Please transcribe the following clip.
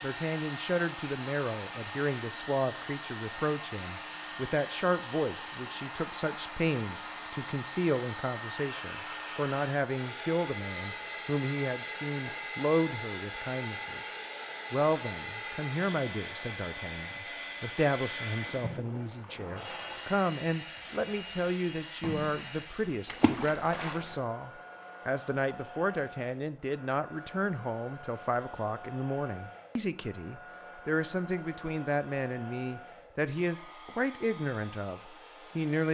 D'Artagnan shuddered to the marrow at hearing the suave creature reproach him with that sharp voice which she took such pains to conceal in conversation, for not having killed a man whom he had seen load her with kindnesses. "Well, then, come here, my dear," said D'Artagnan, establishing himself in an easy chair. "Come, and let me tell you that you are the prettiest soubrette I ever saw." As the night before, D'Artagnan did not return home till 5 o'clock in the morning. "Easy, Kitty. There is something between that man and me that he is quite ignorant of. He nearly